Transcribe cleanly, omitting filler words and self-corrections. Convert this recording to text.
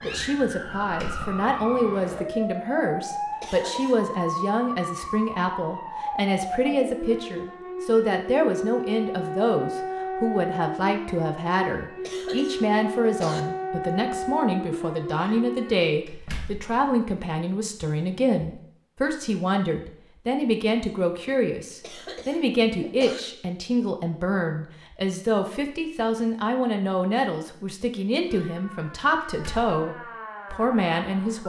But she was surprised, for not only was the kingdom hers, but she was as young as a spring apple and as pretty as a pitcher, so that there was no end of those who would have liked to have had her, each man for his own. But the next morning, before the dawning of the day, the traveling companion was stirring again. First he wondered, then he began to grow curious. Then he began to itch and tingle and burn, as though 50,000 I-want-to-know nettles were sticking into him from top to toe. Poor man and his wife